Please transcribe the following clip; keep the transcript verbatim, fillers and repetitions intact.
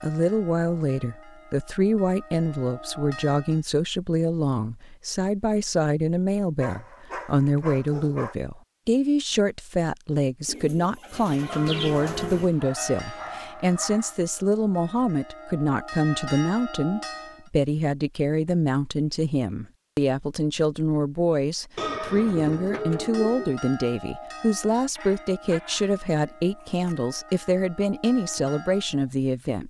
A little while later, the three white envelopes were jogging sociably along, side by side in a mail bag, on their way to Louisville. Davy's short, fat legs could not climb from the board to the windowsill, and since this little Mohammed could not come to the mountain, Betty had to carry the mountain to him. The Appleton children were boys, three younger and two older than Davy, whose last birthday cake should have had eight candles if there had been any celebration of the event.